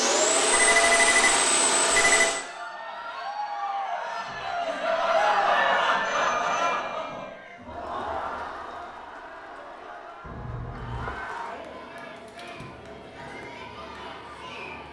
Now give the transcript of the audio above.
(no speech)